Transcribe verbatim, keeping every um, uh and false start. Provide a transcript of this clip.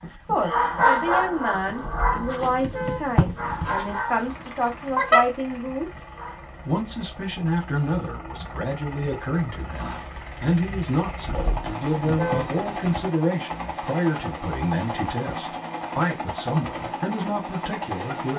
Of course, for the young man in the white tie, when it comes to talking of wiping boots. One suspicion after another was gradually occurring to him, and he was not slow to give them a full consideration prior to putting them to test. Fight with someone, and was not particular who